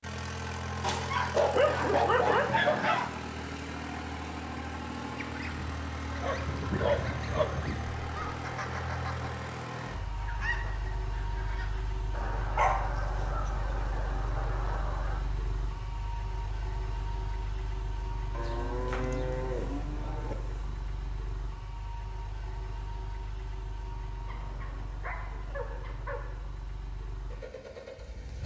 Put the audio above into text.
(no speech)